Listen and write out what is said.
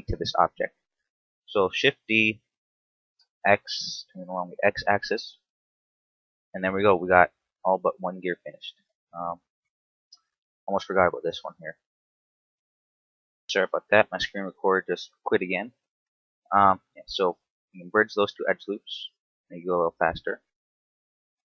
to this object. So Shift D, X, turn along the X axis, and there we go. We got all but one gear finished. Almost forgot about this one here. Sorry about that. My screen record just quit again. So you can bridge those two edge loops. Make it go a little faster.